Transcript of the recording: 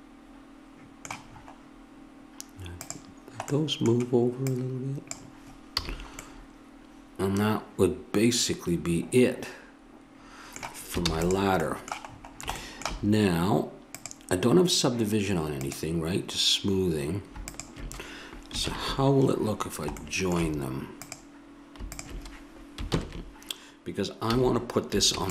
Those move over a little bit. And that would basically be it for my ladder. Now, I don't have subdivision on anything, right? Just smoothing. So how will it look if I join them? Because I want to put this on